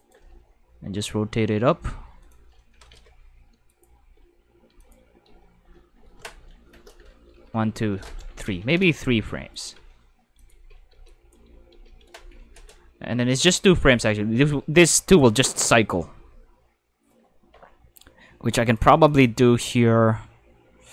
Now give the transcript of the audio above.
and just rotate it up. One, 2, 3, maybe 3 frames. And then it's just 2 frames actually. This 2 will just cycle, which I can probably do here